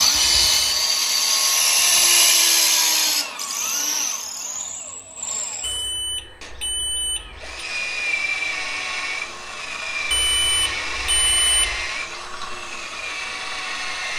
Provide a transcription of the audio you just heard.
(no speech)